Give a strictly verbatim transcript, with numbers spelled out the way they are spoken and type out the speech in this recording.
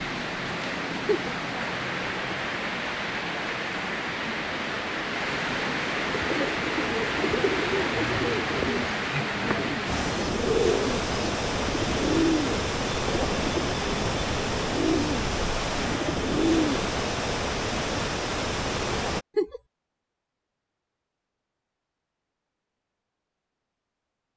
(no speech)